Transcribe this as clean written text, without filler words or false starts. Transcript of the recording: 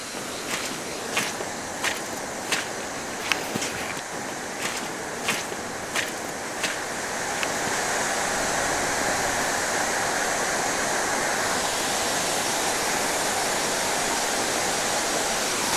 (no speech)